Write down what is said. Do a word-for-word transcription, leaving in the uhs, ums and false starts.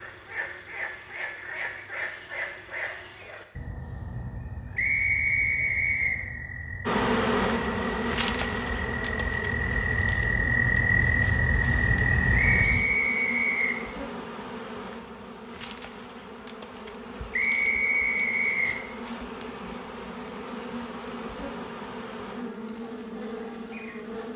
(no speech)